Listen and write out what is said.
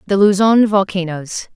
The Luzon volcanoes.